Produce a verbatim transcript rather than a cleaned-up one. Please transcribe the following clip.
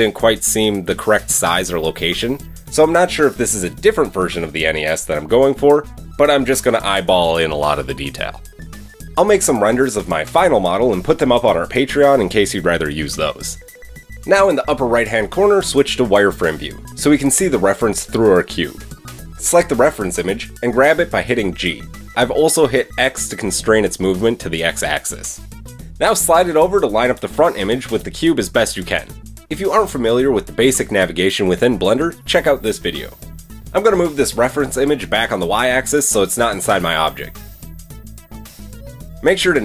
didn't quite seem the correct size or location. So I'm not sure if this is a different version of the N E S that I'm going for, but I'm just going to eyeball in a lot of the detail. I'll make some renders of my final model and put them up on our Patreon in case you'd rather use those. Now in the upper right hand corner, switch to wireframe view, so we can see the reference through our cube. Select the reference image and grab it by hitting G. I've also hit X to constrain its movement to the X-axis. Now slide it over to line up the front image with the cube as best you can. If you aren't familiar with the basic navigation within Blender, check out this video. I'm going to move this reference image back on the Y-axis so it's not inside my object. Make sure to